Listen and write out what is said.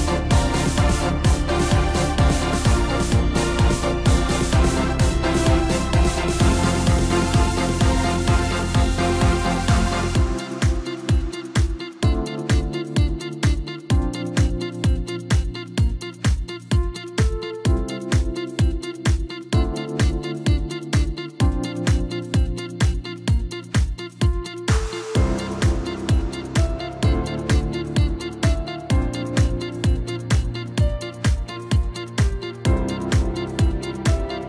(no speech)